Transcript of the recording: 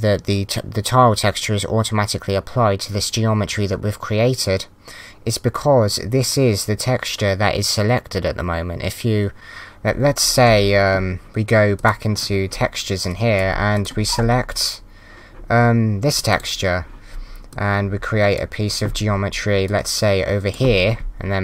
that the tile texture is automatically applied to this geometry that we've created, is because this is the texture that is selected at the moment. If you, let's say we go back into textures in here and we select this texture, and we create a piece of geometry, let's say over here, and then